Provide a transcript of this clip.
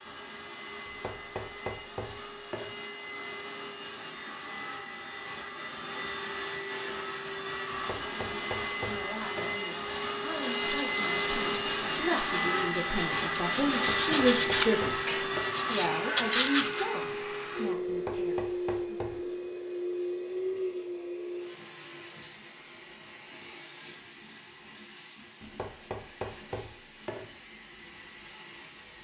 Well, I didn't stop, snapped Miss Terry.